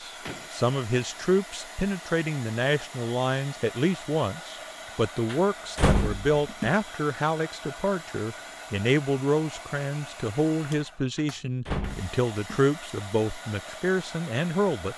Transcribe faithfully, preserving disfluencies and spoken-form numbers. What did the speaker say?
some of his troops penetrating the National lines at least once, but the works that were built after Halleck's departure enabled Rosecrans to hold his position until the troops of both McPherson and Hurlbut